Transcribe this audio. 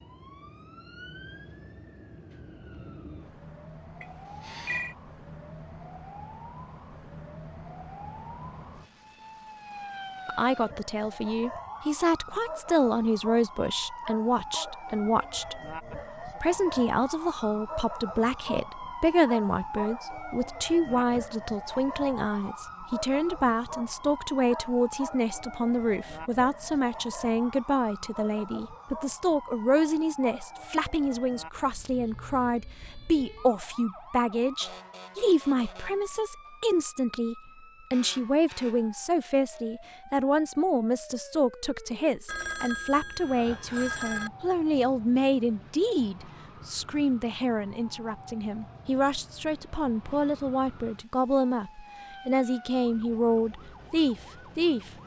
I got the tail for you." He sat quite still on his rosebush and watched and watched. Presently out of the hole popped a black head, bigger than Whitebird's, with 2 wise little twinkling eyes. He turned about and stalked away towards his nest upon the roof, without so much as saying goodbye to the lady. But the stork arose in his nest, flapping his wings crossly, and cried, "Be off, you baggage! Leave my premises instantly!" And she waved her wings so fiercely that once more Mr. Stork took to his and flapped away to his home. "Lonely old maid, indeed!" screamed the heron, interrupting him. He rushed straight upon poor little Whitebird to gobble him up, and as he came he roared, "Thief! Thief!